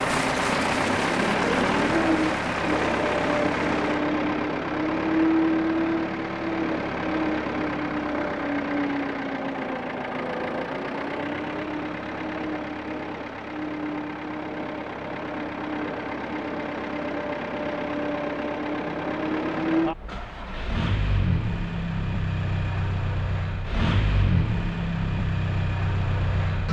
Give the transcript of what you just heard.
(no speech)